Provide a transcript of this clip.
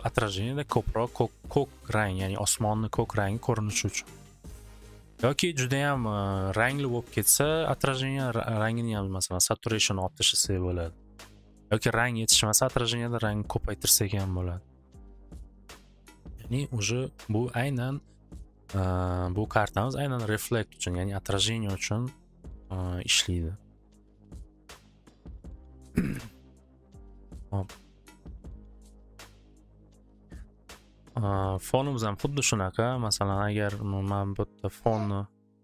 Отраженiyada ko'proq ko'k rang, ya'ni osmonni ko'k rangi ko'rinishi uchun. Yoki juda ham rangli bo'lib ketsa, отражение rangini ham masalan saturation olib tashlasak bo'ladi. Yoki rang yetishmasa, отраженiyada rangni ko'paytirsak ham bo'ladi. Ya'ni уже bu aynan bu kartamiz aynan reflekt uchun, ya'ni отражение uchun ishlaydi. Hop. Fonimiz ham xuddi shunaqa. Masalan, agar men bu yerda fonni